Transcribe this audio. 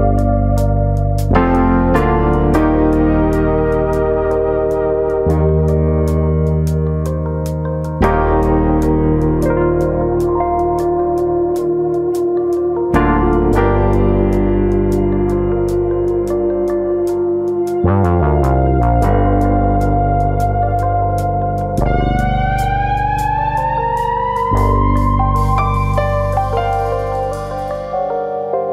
(no speech)